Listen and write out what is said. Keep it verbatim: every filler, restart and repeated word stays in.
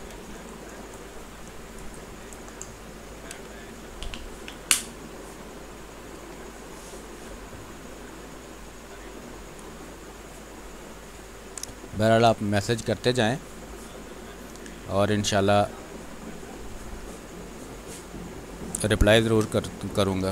बहरहाल आप मैसेज करते जाएं और इंशाल्लाह रिप्लाई ज़रूर कर करूँगा।